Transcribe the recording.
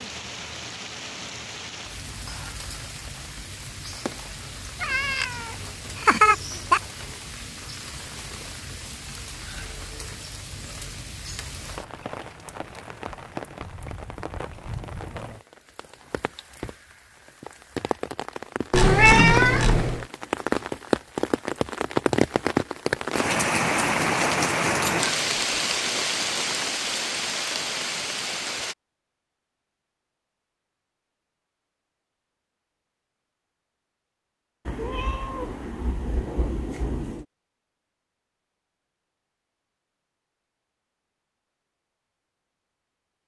(no speech)